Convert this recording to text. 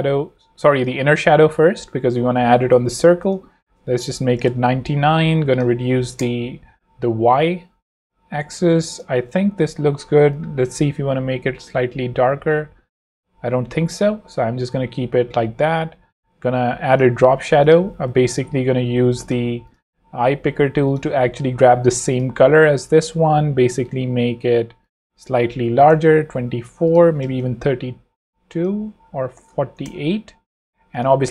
inner shadow first, because we want to add it on the circle. Let's just make it 99. Going to reduce the Y axis. I think this looks good. Let's see if you want to make it slightly darker. I don't think so, so I'm just going to keep it like that. Gonna add a drop shadow. I'm basically going to use the eye picker tool to actually grab the same color as this one, basically make it slightly larger, 24, maybe even 32 or 48, and obviously